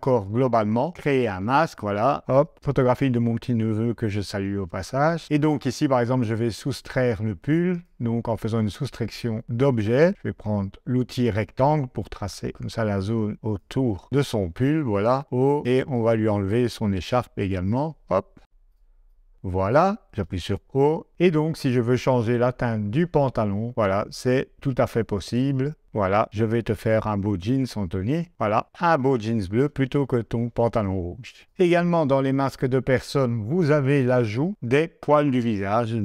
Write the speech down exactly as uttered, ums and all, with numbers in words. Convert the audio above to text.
corps globalement, créer un masque, voilà, hop, photographie de mon petit neveu que je salue au passage. Et donc ici, par exemple, je vais soustraire le pull, donc en faisant une soustraction d'objet, je vais prendre l'outil rectangle pour tracer comme ça la zone autour de son pull, voilà, oh, et on va lui enlever son écharpe également, hop. Voilà, j'appuie sur O. Et donc, si je veux changer la teinte du pantalon, voilà, c'est tout à fait possible. Voilà, je vais te faire un beau jeans, Anthony. Voilà, un beau jeans bleu plutôt que ton pantalon rouge. Également, dans les masques de personnes, vous avez l'ajout des poils du visage.